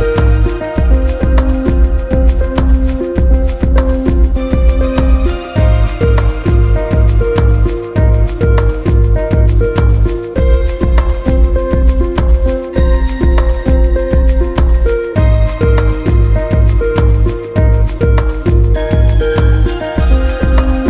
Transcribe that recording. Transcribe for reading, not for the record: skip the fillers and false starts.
(no speech)